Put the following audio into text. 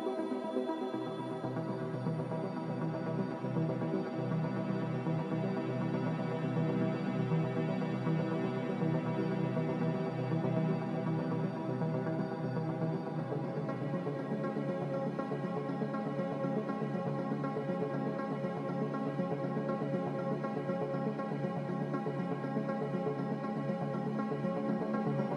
(no speech)